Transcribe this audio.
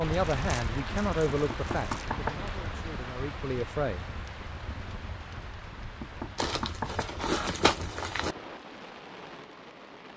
On the other hand, we cannot overlook the fact that not all children are equally afraid.